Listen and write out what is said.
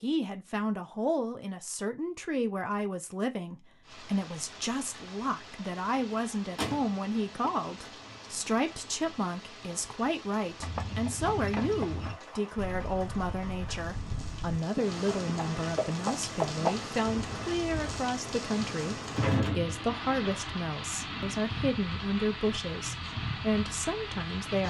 He had found a hole in a certain tree where I was living, and it was just luck that I wasn't at home when he called. Striped Chipmunk is quite right, and so are you, declared Old Mother Nature. Another little member of the mouse family found clear across the country is the harvest mouse. Those are hidden under bushes, and sometimes they are